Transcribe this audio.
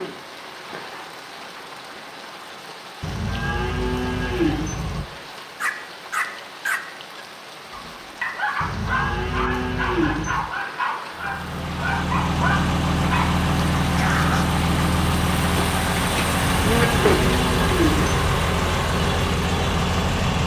(no speech)